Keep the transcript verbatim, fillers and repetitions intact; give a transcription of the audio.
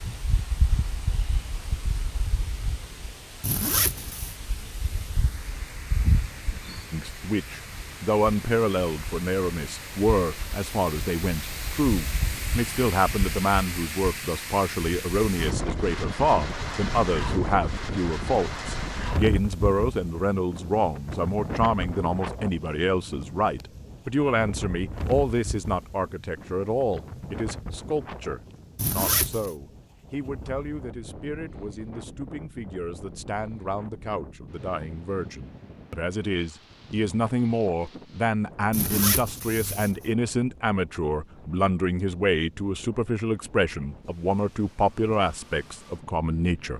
which, though unparalleled for an Aramis, were, as far as they went, true, may still happen that the man whose work thus partially erroneous is greater far than others who have fewer faults. Gainsborough's and Reynolds' wrongs are more charming than almost anybody else's right. But you will answer me, all this is not architecture at all. It is sculpture. Not so. He would tell you that his spirit was in the stooping figures that stand round the couch of the dying Virgin. But as it is, he is nothing more than an industrious and innocent amateur blundering his way to a superficial expression of one or two popular aspects of common nature.